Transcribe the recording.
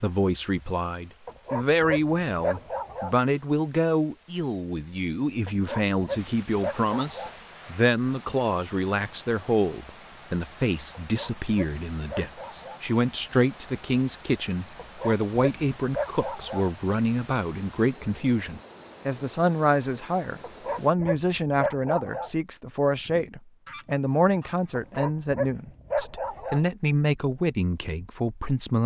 the voice replied. "Very well, but it will go ill with you if you fail to keep your promise." Then the claws relaxed their hold, and the face disappeared in the depths. She went straight to the King's kitchen, where the white-aproned cooks were running about in great confusion. As the sun rises higher, one musician after another seeks the forest shade, and the morning concert ends at noon. "And let me make a wedding cake for Prince Milan."